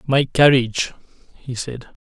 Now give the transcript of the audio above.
"My carriage," he said.